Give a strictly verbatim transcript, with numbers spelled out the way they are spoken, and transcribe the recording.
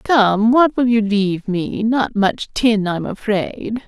Come, what will you leave me? Not much tin, I'm afraid."